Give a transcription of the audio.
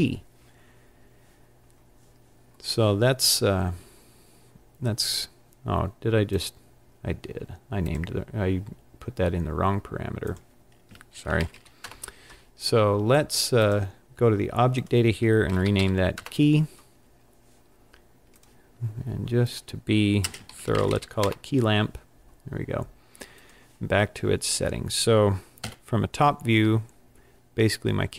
So that's oh, did I just, I did. I put that in the wrong parameter. Sorry. So let's go to the object data here and rename that key. And just to be thorough, let's call it key lamp. There we go. Back to its settings. So from a top view, basically my